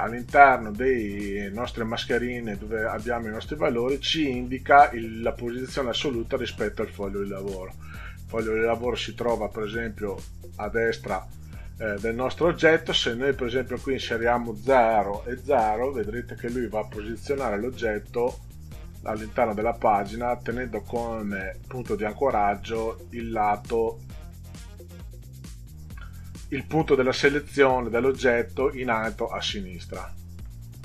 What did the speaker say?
all'interno delle nostre mascherine dove abbiamo i nostri valori ci indica la posizione assoluta rispetto al foglio di lavoro. Il foglio di lavoro si trova per esempio a destra del nostro oggetto. Se noi per esempio qui inseriamo 0 e 0, vedrete che lui va a posizionare l'oggetto all'interno della pagina tenendo come punto di ancoraggio il punto della selezione dell'oggetto in alto a sinistra.